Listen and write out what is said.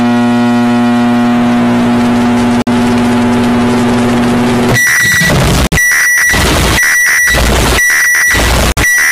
(no speech)